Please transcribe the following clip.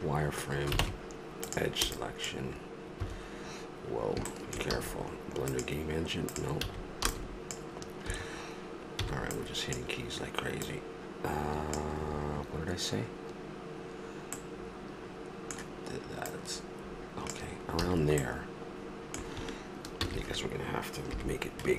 Wireframe edge selection. Whoa, be careful. Blender game engine, nope. Alright, we're just hitting keys like crazy. What did I say? That's okay, around there. I guess we're gonna have to make it big.